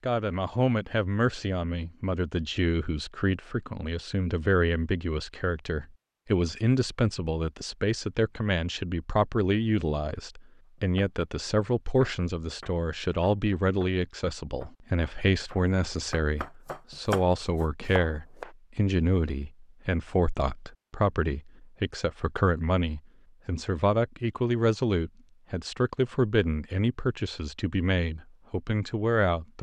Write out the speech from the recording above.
God and Mahomet have mercy on me, muttered the Jew, whose creed frequently assumed a very ambiguous character. It was indispensable that the space at their command should be properly utilized, and yet that the several portions of the store should all be readily accessible, and if haste were necessary, so also were care, ingenuity, and forethought. Property, except for current money, and Servadac, equally resolute, had strictly forbidden any purchases to be made, hoping to wear out the